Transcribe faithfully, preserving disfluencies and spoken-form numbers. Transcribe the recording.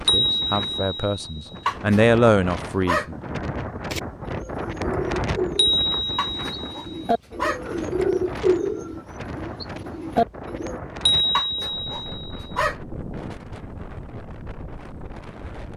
have their persons, and they alone are free.